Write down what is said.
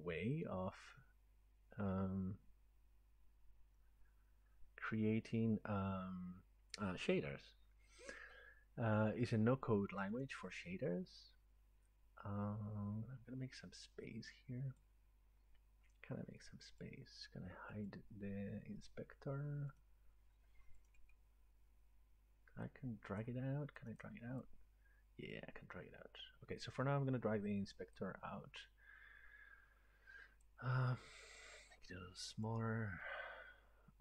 way of creating shaders. It's a no-code language for shaders. I'm gonna make some space here. Can I make some space? Can I hide the inspector? I can drag it out. Can I drag it out? Yeah, I can drag it out. Okay, so for now I'm gonna drag the inspector out. Make it a little smaller.